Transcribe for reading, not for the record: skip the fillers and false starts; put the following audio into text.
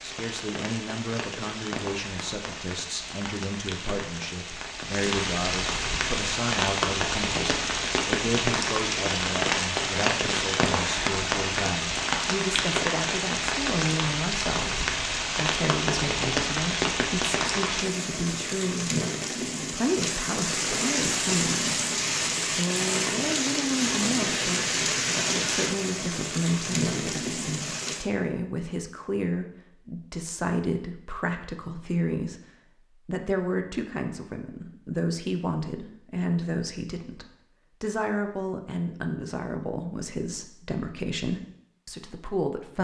Scarcely any member of a congregation of separatists entered into a partnership, married a daughter, put a son out of a tempest, or gave his vote at an election without consulting his spiritual guide. We discussed it after that school and among ourselves. That's why we just make notes of it. It's so good to be true. Plenty of power. So, well, we don't want to know, but it certainly was different from anything that we've ever seen. Terry, with his clear, decided, practical theories, that there were two kinds of women, those he wanted and those he didn't. Desirable and undesirable was his demarcation. So to the pool that